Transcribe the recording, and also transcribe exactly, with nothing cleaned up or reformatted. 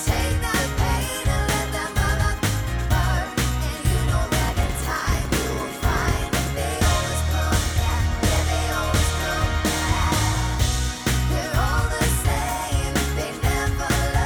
(no speech)